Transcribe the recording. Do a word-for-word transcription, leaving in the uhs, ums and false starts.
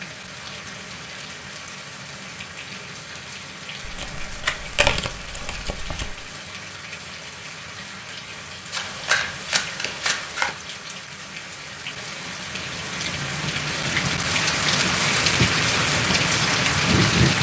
(no speech)